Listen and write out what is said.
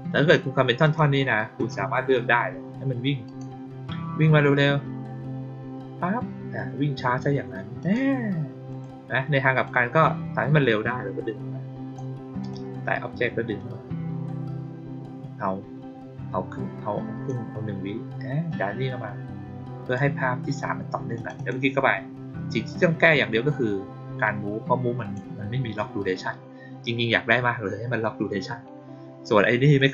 แต่ถ้าเกิดคุณทำเป็นท่อนๆนี้นะคุณสามารถเลือกได้ให้มันวิ่งมาเร็วๆปั๊บวิ่งช้าซะอย่างนั้นนะในทางกลับกันก็ทำให้มันเร็วได้เราก็ดึงมาแต่อ็อบเจกต์ก็ดึงมาเอาครึ่ง1 วิดันนี่เข้ามาเพื่อให้ภาพที่3มันต่อเนื่องกันแล้วเมื่อกี้เข้าไปสิ่งที่ต้องแก้อย่างเดียวก็คือการมูฟเพราะมูฟมันไม่มีล็อกดูเรชั่นจริงๆอยากได้มากเลยให้มันล็อกดูเรชั่นส่วนไอ้นี่ไม่